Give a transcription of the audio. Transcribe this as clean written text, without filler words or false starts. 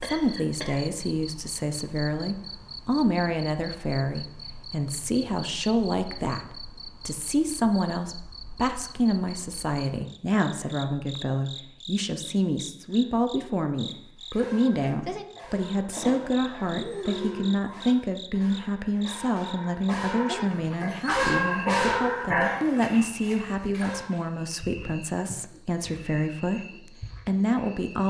"Some of these days," he used to say severely, "I'll marry another fairy, and see how she'll like that, to see someone else basking in my society." "Now," said Robin Goodfellow, "you shall see me sweep all before me. Put me down." But he had so good a heart that he could not think of being happy himself and letting others remain unhappy when he could help them. "Let me see you happy once more, most sweet princess," answered Fairyfoot, "and that will be all